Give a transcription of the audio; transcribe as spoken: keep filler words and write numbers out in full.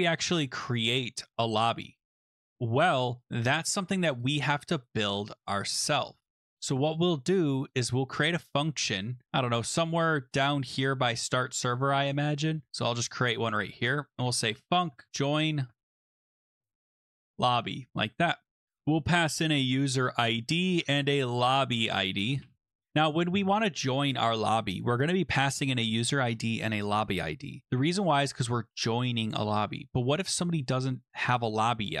actually create a lobby? Well, that's something that we have to build ourselves. So what we'll do is we'll create a function, I don't know, somewhere down here by start server, I imagine. So I'll just create one right here and we'll say func join lobby like that. We'll pass in a user I D and a lobby I D. Now, when we want to join our lobby, we're going to be passing in a user I D and a lobby I D. The reason why is because we're joining a lobby. But what if somebody doesn't have a lobby yet?